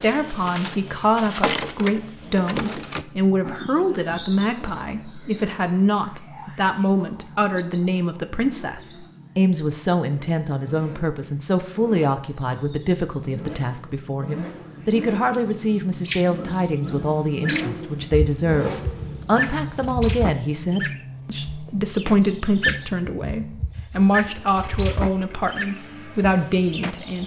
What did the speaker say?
Thereupon he caught up a great stone, and would have hurled it at the magpie, if it had not, at that moment, uttered the name of the princess. Ames was so intent on his own purpose and so fully occupied with the difficulty of the task before him, that he could hardly receive Mrs. Dale's tidings with all the interest which they deserve. "Unpack them all again," he said. The disappointed princess turned away, and marched off to her own apartments, without deigning to answer